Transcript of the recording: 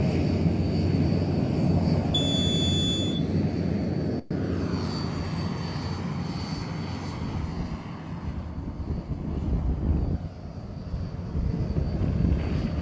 (no speech)